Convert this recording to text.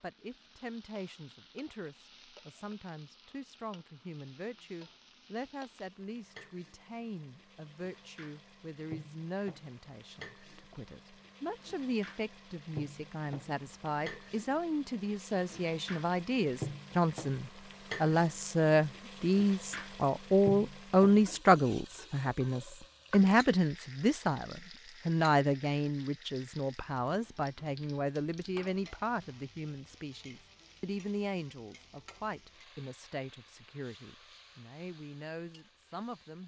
But if temptations of interest are sometimes too strong for human virtue, let us at least retain a virtue where there is no temptation to quit it. Much of the effect of music, I am satisfied, is owing to the association of ideas. Johnson. Alas, sir, these are all only struggles for happiness. Inhabitants of this island can neither gain riches nor powers by taking away the liberty of any part of the human species. But even the angels are quite in a state of security. Nay, we know that some of them